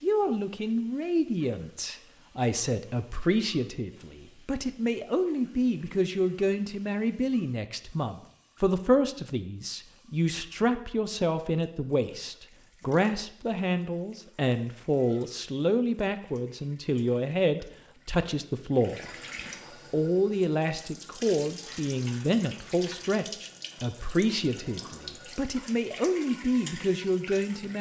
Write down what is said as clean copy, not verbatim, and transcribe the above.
"You're looking radiant," I said appreciatively. "But it may only be because you're going to marry Billy next month." For the first of these you strap yourself in at the waist, grasp the handles, and fall slowly backwards until your head touches the floor, all the elastic cords being then at full stretch. Appreciatively. "But it may only be because you're going to marry